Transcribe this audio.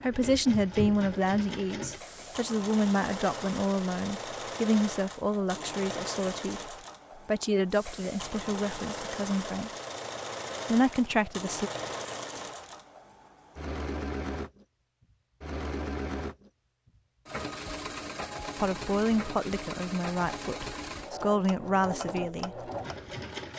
Her position had been one of lounging ease, such as a woman might adopt when all alone, giving herself all the luxuries of solitude, but she had adopted it in special reference to Cousin Frank. Then I contracted a sick pot of boiling hot liquor over my right foot, scalding it rather severely.